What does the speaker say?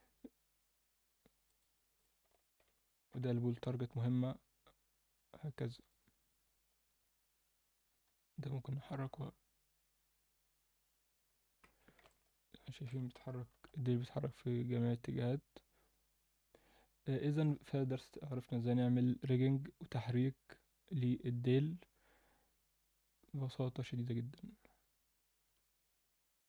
وده البول تارجت مهمة هكذا. ده ممكن نحركه، شايفين بيتحرك، الديل بيتحرك في جميع الاتجاهات. اذا في درس عرفنا ازاي نعمل ريجنج وتحريك للديل ببساطة شديدة جدا.